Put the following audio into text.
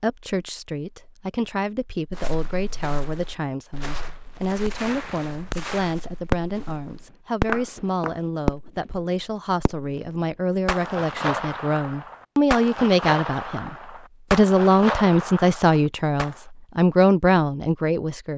Up Church Street, I contrived to peep at the old grey tower where the chimes hung, and as we turned the corner we glanced at the Brandon Arms. How very small and low that palatial hostelry of my earlier recollections had grown. Tell me all you can make out about him. It is a long time since I saw you, Charles. I'm grown brown and great whiskered.